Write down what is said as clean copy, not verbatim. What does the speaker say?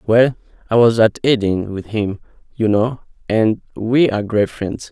Well, I was at Eden with him, and we are great friends.